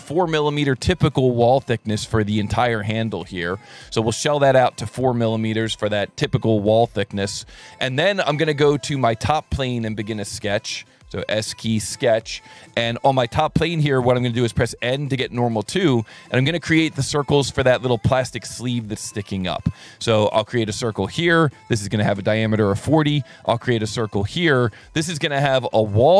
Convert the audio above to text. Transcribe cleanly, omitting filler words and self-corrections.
4mm typical wall thickness for the entire handle here. So we'll shell that out to 4mm for that typical wall thickness. And then I'm going to go to my top plane and begin a sketch. So S key sketch. And on my top plane here, what I'm going to do is press N to get normal 2. And I'm going to create the circles for that little plastic sleeve that's sticking up. So I'll create a circle here. This is going to have a diameter of 40. I'll create a circle here. This is going to have a wall